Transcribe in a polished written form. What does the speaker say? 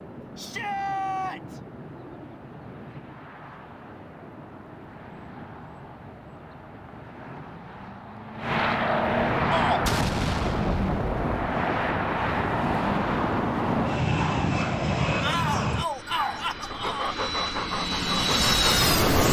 Shit!